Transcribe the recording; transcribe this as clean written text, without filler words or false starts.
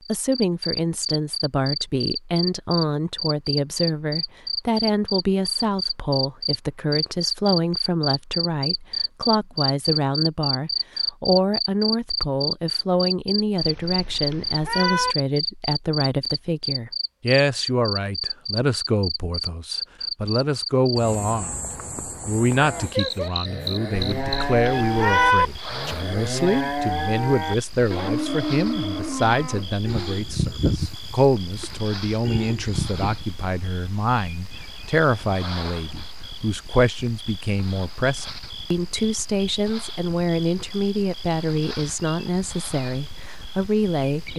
Assuming, for instance, the bar to be end on toward the observer, that end will be a south pole if the current is flowing from left to right, clockwise around the bar, or a north pole if flowing in the other direction, as illustrated at the right of the figure. Yes, you are right. Let us go, Porthos, but let us go well armed. Were we not to keep the rendezvous, they would declare we were afraid. Generously, to men who had risked their lives for him, and besides had done him a great service. Coldness toward the only interest that occupied her mind terrified Milady, whose questions became more pressing. In 2 stations, and where an intermediate battery is not necessary, a relay